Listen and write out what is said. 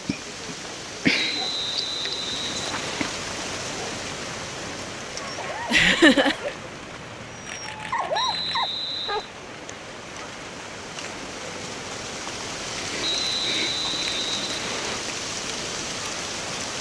(no speech)